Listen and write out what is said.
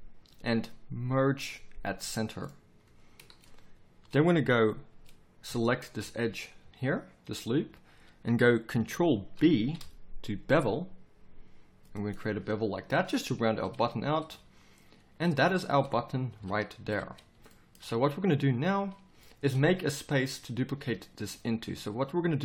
and merge at center. Then we're going to go select this edge here, this loop, and go Control B to bevel. I'm going to create a bevel like that just to round our button out. And that is our button right there. So what we're going to do now is make a space to duplicate this into. So what we're going to do